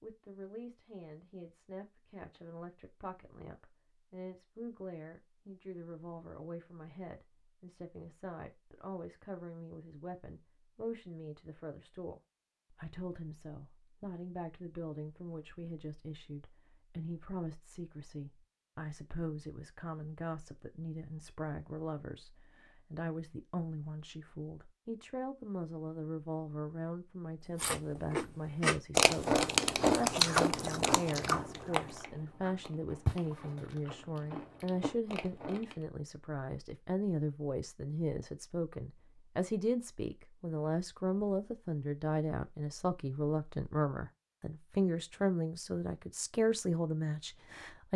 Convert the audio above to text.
With the released hand he had snapped the catch of an electric pocket lamp, and in its blue glare he drew the revolver away from my head, and stepping aside, but always covering me with his weapon, motioned me to the further stool. I told him so, nodding back to the building from which we had just issued, and he promised secrecy. I suppose it was common gossip that Nita and Spragg were lovers, and I was the only one she fooled. He trailed the muzzle of the revolver round from my temple to the back of my head as he spoke, slapping it into my hair in its course in a fashion that was anything but reassuring, and I should have been infinitely surprised if any other voice than his had spoken, as he did speak when the last grumble of the thunder died out in a sulky, reluctant murmur. Then, fingers trembling so that I could scarcely hold the match, I